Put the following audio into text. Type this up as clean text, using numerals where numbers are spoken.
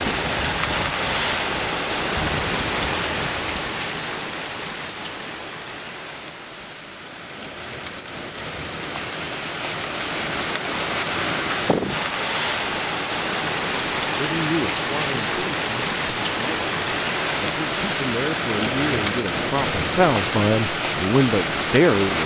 Giving you a flying citizen. If you're keeping there for a year and get a proper talisman, you win the fairy.